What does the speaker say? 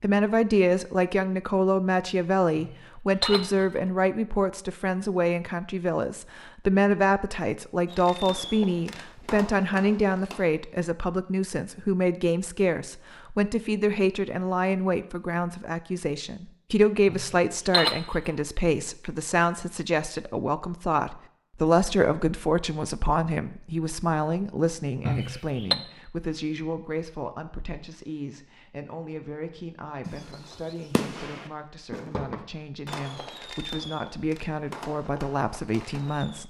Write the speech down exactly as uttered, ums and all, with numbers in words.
The men of ideas, like young Niccolo Machiavelli, went to observe and write reports to friends away in country villas. The men of appetites, like Dolfo Spini, bent on hunting down the freight as a public nuisance who made game scarce, went to feed their hatred and lie in wait for grounds of accusation. Tito gave a slight start and quickened his pace, for the sounds had suggested a welcome thought. The luster of good fortune was upon him. He was smiling, listening, and explaining, with his usual graceful, unpretentious ease, and only a very keen eye bent on studying him could have marked a certain amount of change in him, which was not to be accounted for by the lapse of eighteen months.